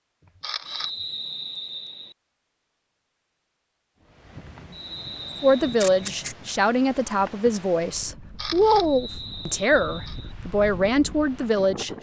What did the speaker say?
Toward the village, shouting at the top of his voice, "Wolf!" In terror, the boy ran toward the village,